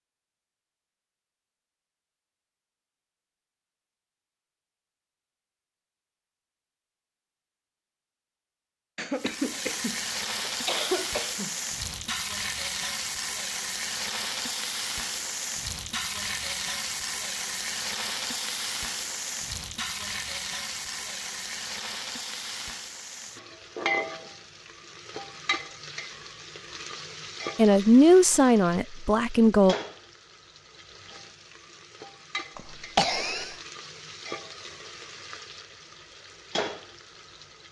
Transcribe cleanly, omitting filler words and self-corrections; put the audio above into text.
And a new sign on it, black and gold.